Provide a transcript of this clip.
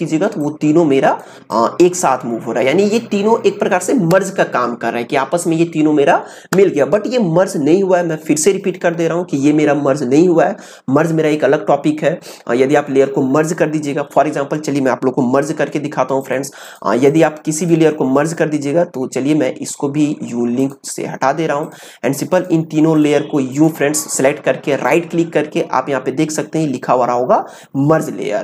कीजिएगा तो वो तीनों मेरा एक साथ मूव हो रहा है, यानी ये तीनों एक प्रकार से मर्ज का काम कर रहा है कि आपस में ये तीनों मेरा मिल गया। बट ये मर्ज नहीं हुआ है, मैं फिर से रिपीट कर दे रहा हूं कि ये मेरा मर्ज नहीं हुआ है। मर्ज मेरा एक अलग टॉपिक है। यदि आप लेयर को मर्ज कर दीजिएगा, फॉर एग्जांपल चलिए मैं आप लोग को मर्ज करके दिखाता हूं फ्रेंड्स। यदि आप किसी भी लेयर को मर्ज कर दीजिएगा तो चलिए मैं इसको भी यू लिंक से हटा दे रहा हूं एंड सिंपल इन तीनों लेयर को यू फ्रेंड्स सेलेक्ट करके राइट क्लिक करके आप यहाँ पे देख सकते हैं लिखा हुआ रहा होगा मर्ज लेयर।